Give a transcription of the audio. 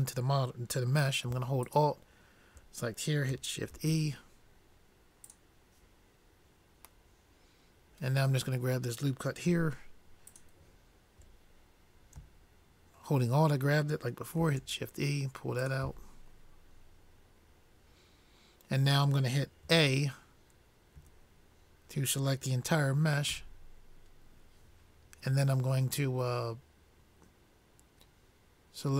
into the model, into the mesh. I'm going to hold Alt, select here, hit Shift E. And now I'm just going to grab this loop cut here. Holding Alt, I grabbed it like before, hit Shift E, pull that out. And now I'm going to hit A to select the entire mesh. And then I'm going to select